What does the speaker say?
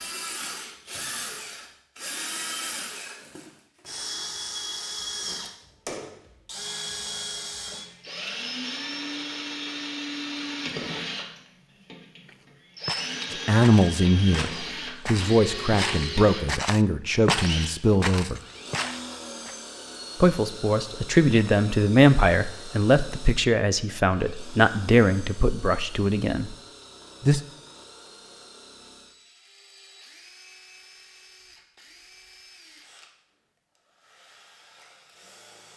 Animals in here. His voice cracked and broke as anger choked him and spilled over. Teufelsborst attributed them to the vampire and left the picture as he found it, not daring to put brush to it again.